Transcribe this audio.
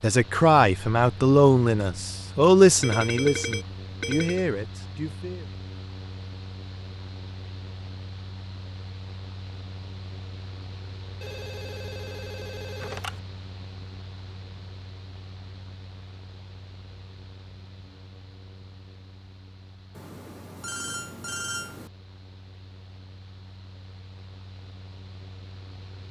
There's a cry from out the loneliness. Oh, listen, honey, listen. Do you hear it? Do you feel it?